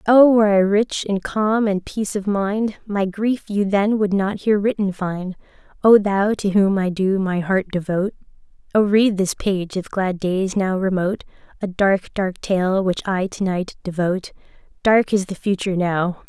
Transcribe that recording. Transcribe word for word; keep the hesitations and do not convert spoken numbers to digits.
Oh, were I rich in calm and peace of mind, my grief you then would not here written find. O thou to whom I do my heart devote, O read this page of glad days now remote, a dark, dark tale which I tonight devote. Dark is the future now,